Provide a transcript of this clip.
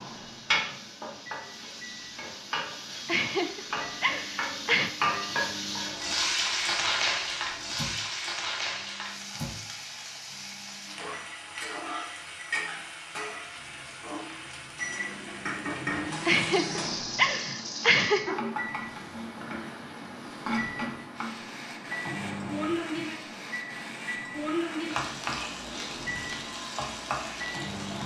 (no speech)